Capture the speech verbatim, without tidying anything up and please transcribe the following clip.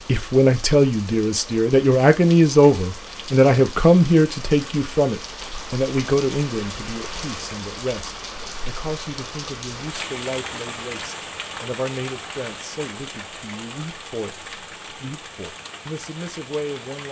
if when I tell you, dearest dear, that your agony is over, and that I have come here to take you from it, and that we go to England to be at peace and at rest, I cause you to think of your useful life laid waste, and of our native France so wicked to you. Weep for it. Weep for it. In the submissive way of one